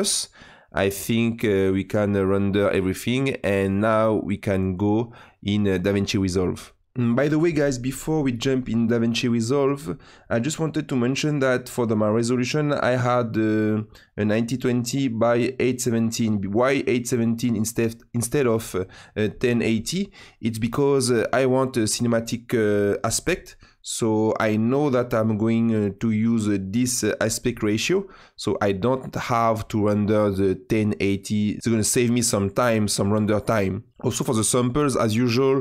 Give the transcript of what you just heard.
I think we can render everything, and now we can go in DaVinci Resolve. By the way, guys, before we jump in DaVinci Resolve, I just wanted to mention that for my resolution, I had a 9020 by 817. Why 817 instead of 1080? It's because I want a cinematic aspect. So I know that I'm going to use this aspect ratio, so I don't have to render the 1080. It's going to save me some time, some render time. Also for the samples, as usual,